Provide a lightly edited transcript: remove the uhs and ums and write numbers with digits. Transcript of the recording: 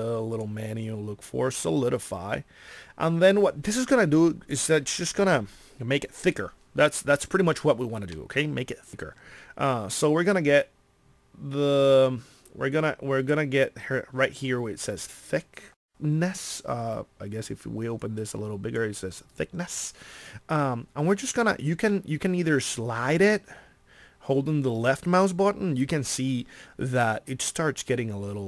little menu, look for solidify, and then what this is gonna do is that it's just gonna make it thicker. That's pretty much what we want to do. Okay, make it thicker. So we're gonna get the we're gonna get right here where it says thickness. I guess if we open this a little bigger, it says thickness, and we're just gonna you can either slide it holding the left mouse button. You can see that it starts getting a little